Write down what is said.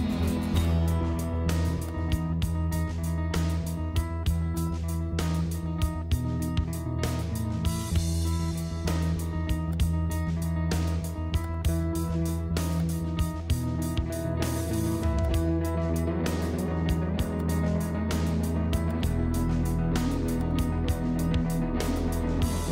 (no speech)